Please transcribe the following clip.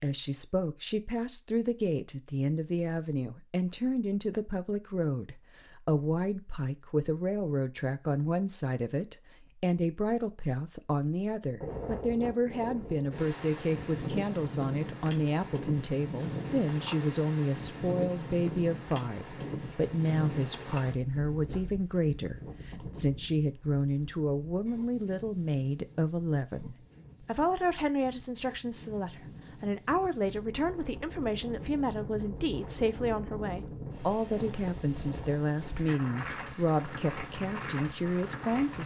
As she spoke, she passed through the gate at the end of the avenue and turned into the public road, a wide pike with a railroad track on one side of it and a bridle path on the other. But there never had been a birthday cake with candles on it on the Appleton table. Then she was only a spoiled baby of 5, but now his pride in her was even greater, since she had grown into a womanly little maid of 11. I followed out Henrietta's instructions to the letter, and an hour later returned with the information that Fiammetta was indeed safely on her way. All that had happened since their last meeting, Rob kept casting curious glances